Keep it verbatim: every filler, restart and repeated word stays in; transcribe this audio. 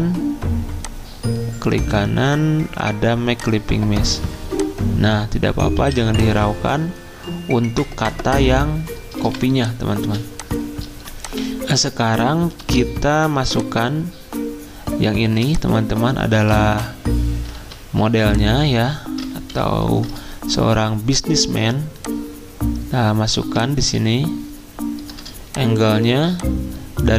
klik kanan, ada make clipping mesh. Nah, tidak apa-apa, jangan dihiraukan untuk kata yang kopinya, teman-teman. Nah, sekarang kita masukkan yang ini, teman-teman, adalah modelnya ya, atau seorang businessman. Nah, masukkan di sini angle-nya